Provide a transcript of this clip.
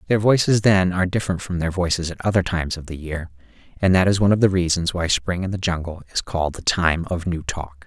Their voices then are different from their voices at other times of the year, and that is one of the reasons why spring in the jungle is called the time of new talk.